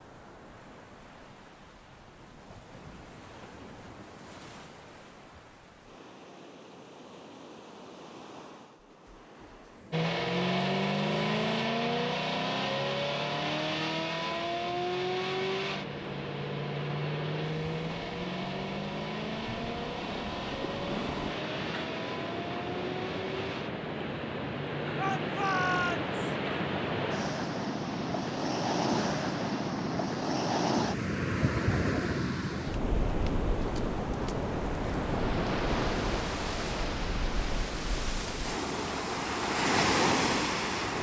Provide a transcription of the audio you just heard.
(no speech)